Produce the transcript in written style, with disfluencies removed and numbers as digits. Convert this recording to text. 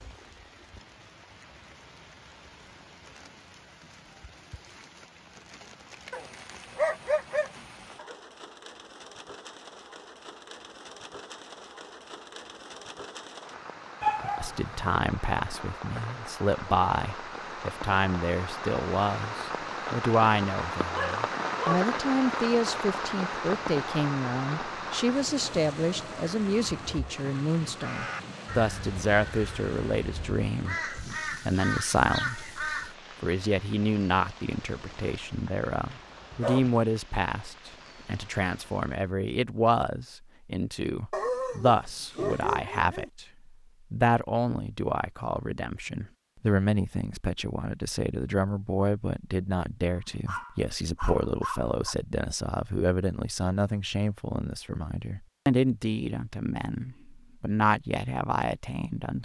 Did time pass with me and slip by, if time there still was? What do I know then? By the time Thea's 15th birthday came round, she was established as a music teacher in Moonstone. Thus did Zarathustra relate his dream, and then was silent, for as yet he knew not the interpretation thereof. Redeem what is past, and to transform every "it was" into "thus would I have it." That only do I call redemption. There were many things Petya wanted to say to the drummer boy, but did not dare to. Yes, he's a poor little fellow, said Denisov, who evidently saw nothing shameful in this reminder. And indeed unto men, but not yet have I attained unto